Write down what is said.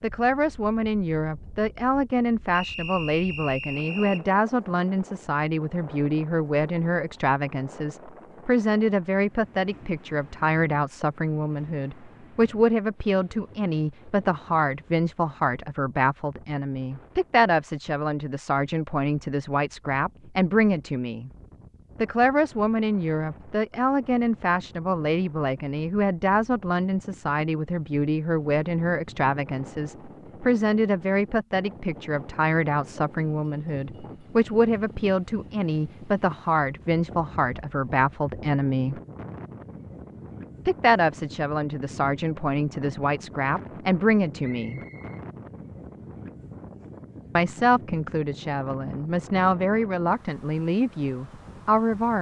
The cleverest woman in Europe, the elegant and fashionable Lady Blakeney, who had dazzled London society with her beauty, her wit, and her extravagances, presented a very pathetic picture of tired-out, suffering womanhood, which would have appealed to any but the hard, vengeful heart of her baffled enemy. "Pick that up," said Chauvelin to the sergeant, pointing to this white scrap, "and bring it to me." The cleverest woman in Europe, the elegant and fashionable Lady Blakeney, who had dazzled London society with her beauty, her wit, and her extravagances, presented a very pathetic picture of tired-out, suffering womanhood, which would have appealed to any but the hard, vengeful heart of her baffled enemy. "Pick that up," said Chauvelin to the sergeant, pointing to this white scrap, "and bring it to me." "Myself," concluded Chauvelin, "must now very reluctantly leave you. Au revoir."